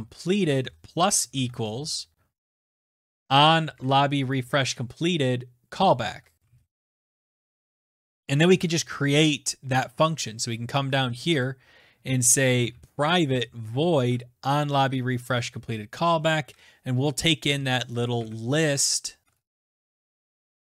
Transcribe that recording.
completed plus equals on lobby refresh completed callback. And then we could just create that function. So we can come down here and say private void on lobby refresh completed callback. And we'll take in that little list